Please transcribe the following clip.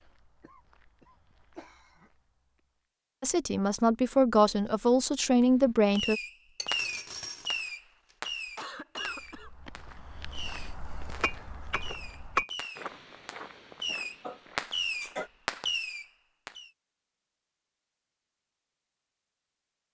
Capacity must not be forgotten of also training the brain to